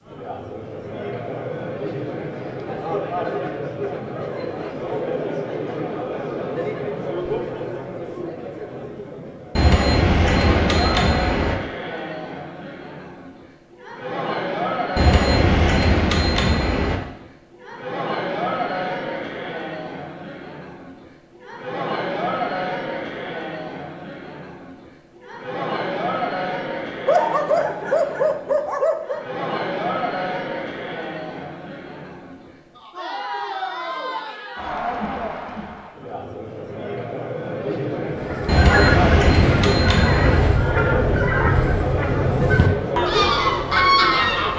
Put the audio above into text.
(no speech)